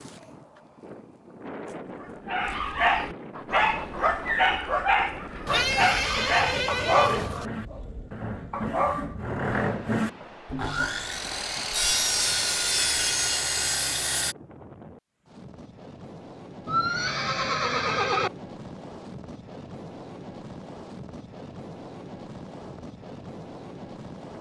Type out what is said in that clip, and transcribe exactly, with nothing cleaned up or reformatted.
(no speech)